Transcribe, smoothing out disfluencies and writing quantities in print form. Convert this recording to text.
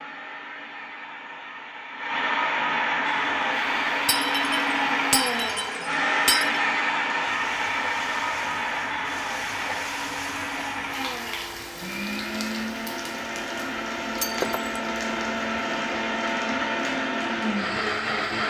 (no speech)